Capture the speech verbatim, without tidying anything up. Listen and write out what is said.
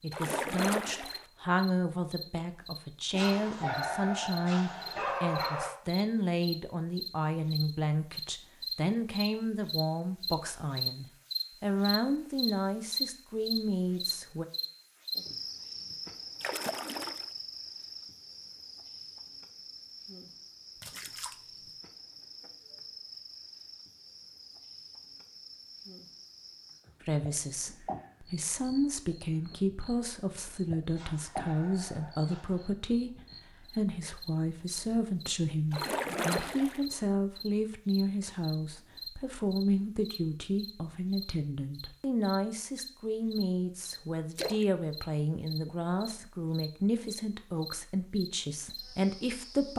It was starched, hung over the back of a chair in the sunshine, and was then laid on the ironing blanket. Then came the warm box iron. Around the nicest green meads were crevices. His sons became keepers of Philodotus cows and other property, and his wife a servant to him, and he himself lived near his house, performing the duty of an attendant. The nicest green meads, where the deer were playing in the grass, grew magnificent oaks and beeches, and if the